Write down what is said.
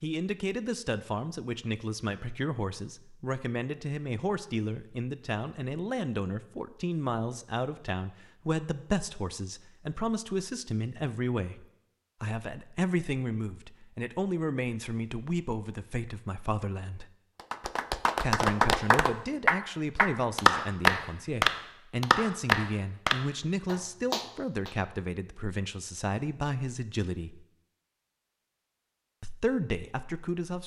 He indicated the stud farms at which Nicholas might procure horses, recommended to him a horse dealer in the town and a landowner 14 miles out of town who had the best horses, and promised to assist him in every way. I have had everything removed, and it only remains for me to weep over the fate of my fatherland. Catherine Petronova did actually play valses and the Enchantier, and dancing began, in which Nicholas still further captivated the provincial society by his agility. The third day after Kutuzov's